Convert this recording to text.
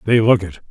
They look it.